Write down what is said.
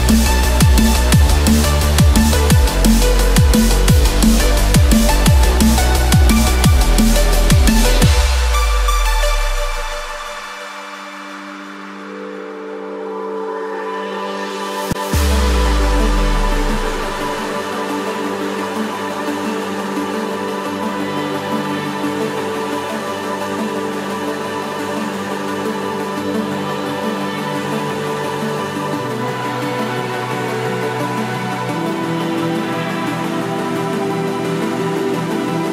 (no speech)